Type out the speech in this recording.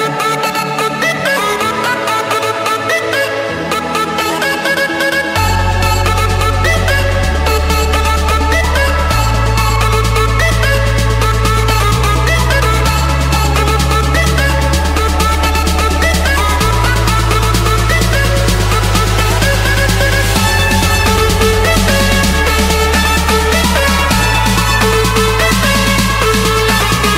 (no speech)